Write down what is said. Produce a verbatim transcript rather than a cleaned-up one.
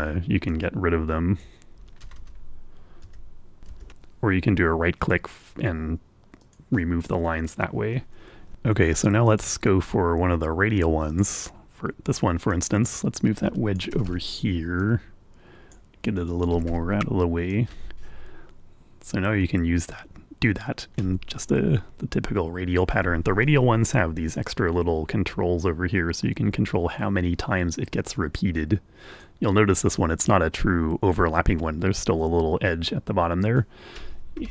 uh, you can get rid of them. Or you can do a right click and remove the lines that way. Okay, so now let's go for one of the radial ones. For this one, for instance, let's move that wedge over here. Get it a little more out of the way. So now you can use that, do that in just a, the typical radial pattern. The radial ones have these extra little controls over here, so you can control how many times it gets repeated. You'll notice this one, it's not a true overlapping one. There's still a little edge at the bottom there.